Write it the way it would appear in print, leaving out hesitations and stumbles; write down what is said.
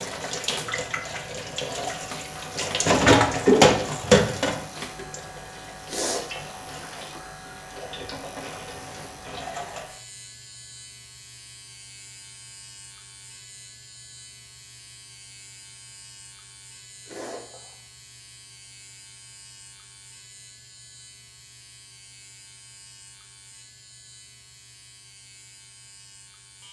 (no speech)